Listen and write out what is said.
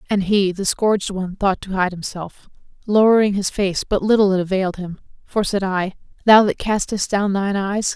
And he, the scourged one, thought to hide himself, lowering his face, but little it availed him. For said I, Thou that castest down thine eyes,